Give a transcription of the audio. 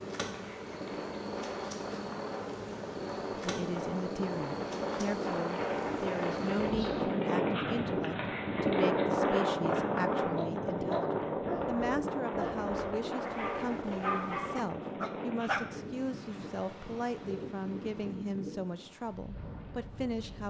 It is immaterial. Therefore, there is no need for an active intellect to make the species actually intelligible. The master of the house wishes to accompany you himself. You must excuse yourself politely from giving him so much trouble, but finish how